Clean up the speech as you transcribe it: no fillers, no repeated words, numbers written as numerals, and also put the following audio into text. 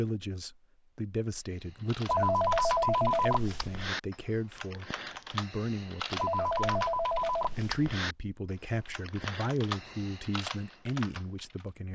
villages. They devastated little towns, taking everything that they cared for and burning what they did not want, and treating the people they captured with viler cruelties than any in which the Buccaneers